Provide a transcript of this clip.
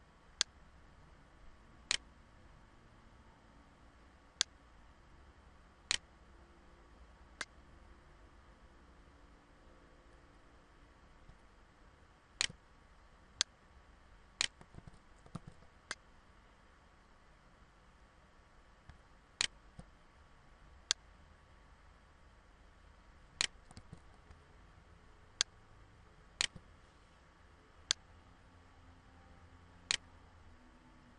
(no speech)